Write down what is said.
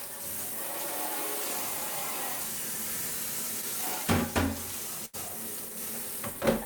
(no speech)